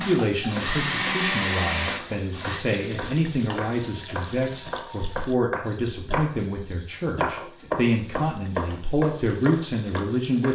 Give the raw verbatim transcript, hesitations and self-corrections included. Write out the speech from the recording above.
Regulational interpretational law, that is to say, if anything arises to vex or thwart or disappoint them with their church, they incontinently pull up their roots and their religion with